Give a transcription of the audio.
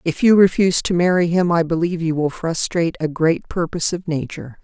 If you refuse to marry him, I believe you will frustrate a great purpose of nature.